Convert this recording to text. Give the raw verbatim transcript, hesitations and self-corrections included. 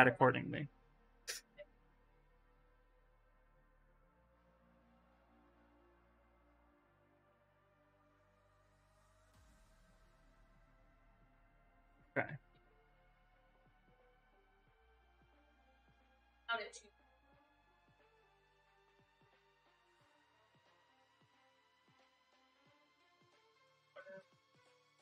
accordingly. Okay.